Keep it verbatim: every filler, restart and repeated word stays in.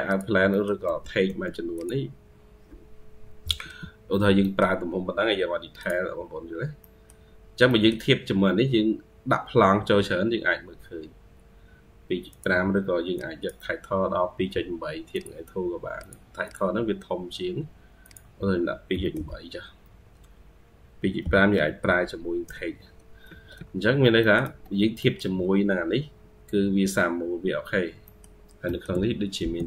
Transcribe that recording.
plan ở có take mà chân luôn đi ở thời dừng pra tụi mình đang giờ vào detail ở bọn dưới chắc mà dừng thiệp cho mình đấy dừng đặt plan cho sớm dừng ảnh một khởi vì Nam được gọi dừng ảnh giật khai thọ đó pi trình bảy thiệt ngày thu của bạn khai thọ nó việc thông chiến rồi là pi trình bảy cho vì Nam dạy pra cho mùi thầy chắc mình đây ra dừng thiệp cho mùi là đấy cứ vì sao mùi bị ok anh được không biết được chỉ mình